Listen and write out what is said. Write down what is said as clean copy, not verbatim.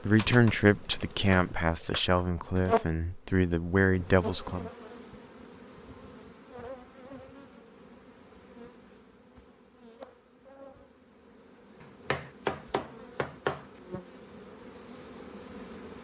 The return trip to the camp past the shelving cliff and through the weary Devil's Club.